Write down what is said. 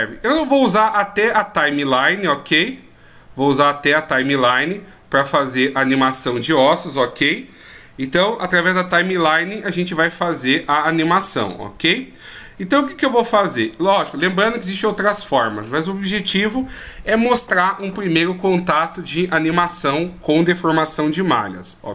Eu vou usar até a timeline, ok? Vou usar até a timeline para fazer a animação de ossos, ok? Então, através da timeline, a gente vai fazer a animação, ok? Então, o que eu vou fazer? Lógico, lembrando que existem outras formas, mas o objetivo é mostrar um primeiro contato de animação com deformação de malhas, ok?